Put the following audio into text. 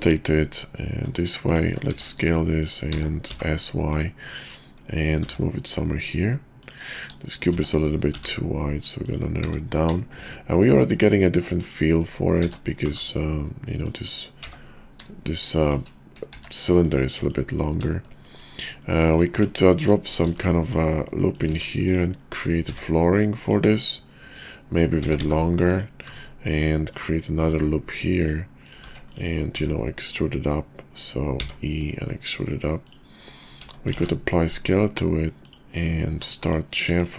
rotate it this way. Let's scale this and SY and move it somewhere here. This cube is a little bit too wide, so we're gonna narrow it down. And we're already getting a different feel for it because you know, this cylinder is a little bit longer. We could drop some kind of loop in here and create a flooring for this, maybe a bit longer, and create another loop here, and you know, extrude it up. So E and extrude it up. We could apply scale to it and start chamfer